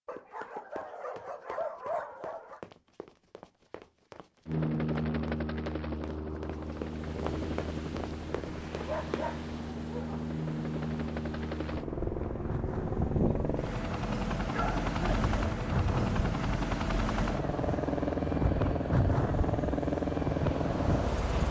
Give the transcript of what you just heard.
(no speech)